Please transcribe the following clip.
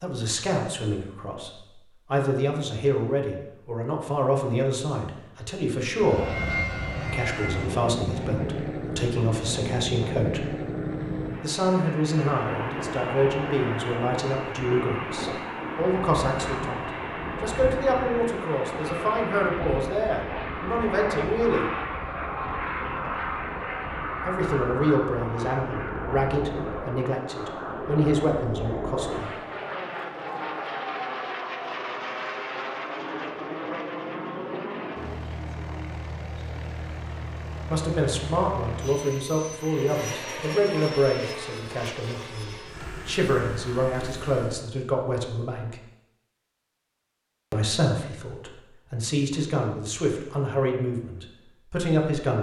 That was a scout swimming across. Either the others are here already, or are not far off on the other side. I tell you for sure. Kashkar was unfastening his belt, taking off his Circassian coat. The sun had risen high, and its divergent beams were lighting up the dewy grass. All the Cossacks looked on. Just go to the upper watercourse. There's a fine herd of boars there. I'm not inventing, really. Everything on a real brain is ample, ragged and neglected. Only his weapons are more costly. Must have been a smart one to offer himself before the others. A regular brave, said Lukashka, shivering as he wrung out his clothes that had got wet on the bank. Myself, he thought, and seized his gun with a swift, unhurried movement, putting up his gun